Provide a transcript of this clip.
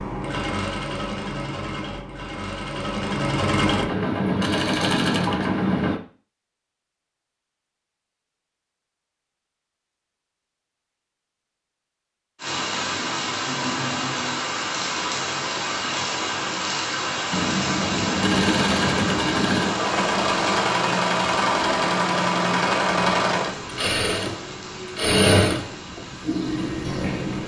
(no speech)